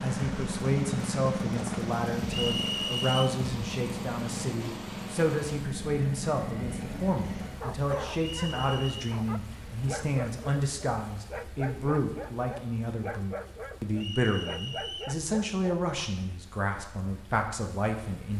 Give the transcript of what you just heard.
as he persuades himself against the latter until it arouses and shakes down a city, so does he persuade himself against the former until it shakes him out of his dreaming, and he stands undisguised, a brute like any other brute. The bitter one is essentially a Russian in his grasp on the facts of life and